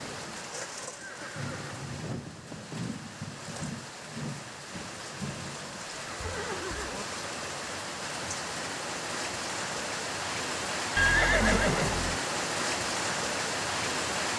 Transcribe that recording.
(no speech)